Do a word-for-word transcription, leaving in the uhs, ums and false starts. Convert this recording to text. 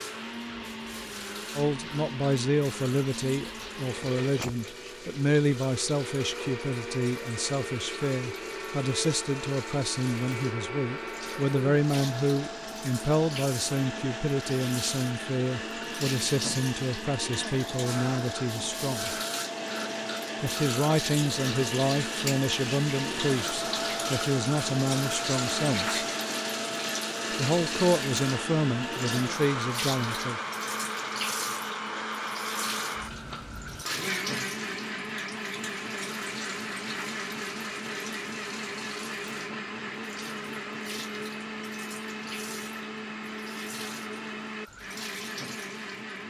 Hold not by zeal for liberty or for religion, but merely by selfish cupidity and selfish fear, had assisted to oppress him when he was weak, were the very men who, impelled by the same cupidity and the same fear, would assist him to oppress his people now that he was strong. But his writings and his life furnish abundant proofs that he was not a man of strong sense. The whole court was in a ferment with intrigues of gallantry.